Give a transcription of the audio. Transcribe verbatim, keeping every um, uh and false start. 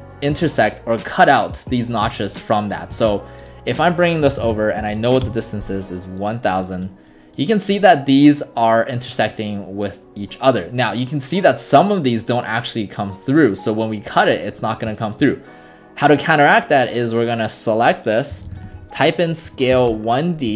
intersect or cut out these notches from that. So if I'm bringing this over and I know what the distance is, is one thousand, you can see that these are intersecting with each other. Now you can see that some of these don't actually come through. So when we cut it, it's not gonna come through. How to counteract that is we're gonna select this, type in scale one D,